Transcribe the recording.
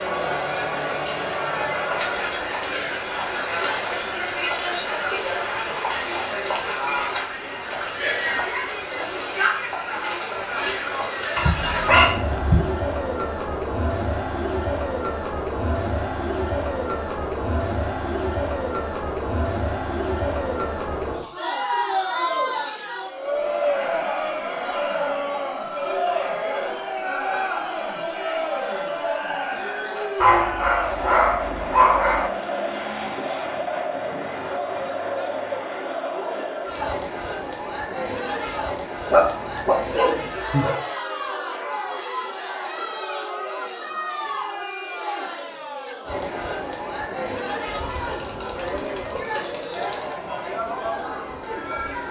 (no speech)